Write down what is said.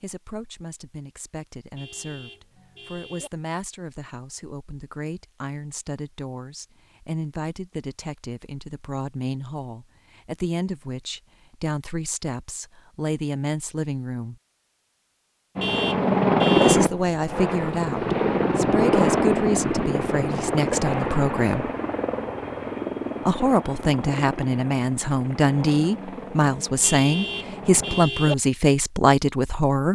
His approach must have been expected and observed, for it was the master of the house who opened the great iron-studded doors and invited the detective into the broad main hall, at the end of which, down 3 steps, lay the immense living room. "This is the way I figure it out. Sprague has good reason to be afraid he's next on the program." "A horrible thing to happen in a man's home, Dundee," Miles was saying, his plump rosy face blighted with horror.